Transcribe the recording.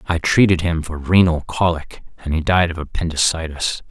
I treated him for renal colic, and he died of appendicitis.